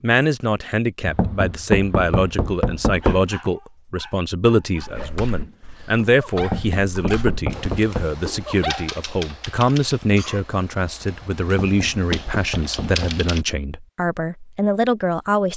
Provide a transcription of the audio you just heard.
Man is not handicapped by the same biological and psychological responsibilities as woman, and therefore he has the liberty to give her the security of home. The calmness of nature contrasted with the revolutionary passions that have been unchained. Arbor and the little girl always